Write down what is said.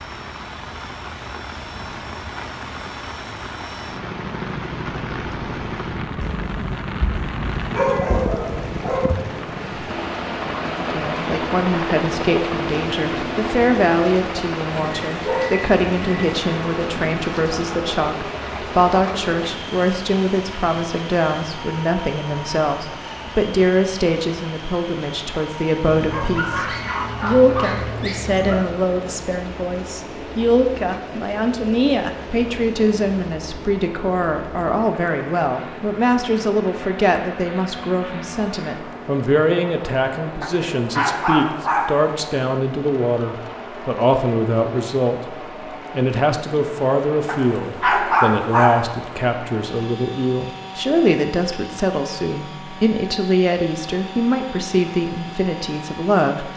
One who had escaped from danger. The fair valley of tea and water, the cutting into Hitchin where the train traverses the chalk, Baldock Church, Royston with its promising downs, were nothing in themselves, but dearer stages in the pilgrimage towards the abode of peace. Yulka, he said in a low, despairing voice. Yulka, my Antonia. Patriotism and esprit de corps are all very well, but masters a little forget that they must grow from sentiment. From varying attacking positions, its beak darts down into the water, but often without result, and it has to go farther afield. Then at last it captures a little eel. Surely the dust would settle soon. In Italy at Easter he might perceive the infinities of love,